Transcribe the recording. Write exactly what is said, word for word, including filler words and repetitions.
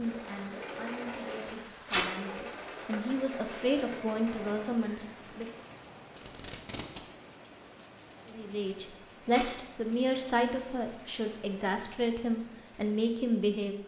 and unmitigated calamity, and he was afraid of going to Rosamond with any rage, lest the mere sight of her should exasperate him and make him behave